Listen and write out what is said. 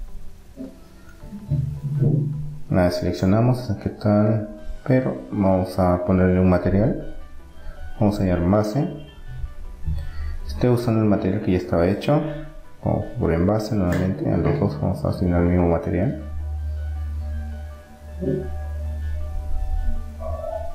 La seleccionamos, aquí está, pero vamos a ponerle un material. Vamos a hallar base. Estoy usando el material que ya estaba hecho. O por envase nuevamente, a los dos vamos a asignar el mismo material.